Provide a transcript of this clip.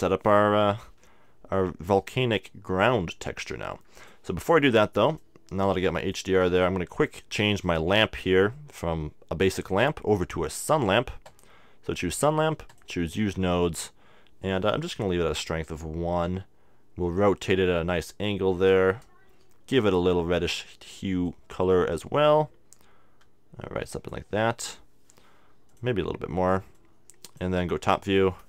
set up our volcanic ground texture now. So before I do that though, now that I get my HDR there, I'm going to quick change my lamp here from a basic lamp over to a sun lamp. So choose sun lamp, choose use nodes, and I'm just going to leave it at a strength of 1. We'll rotate it at a nice angle there. Give it a little reddish hue color as well. Alright, something like that. Maybe a little bit more. And then go top view,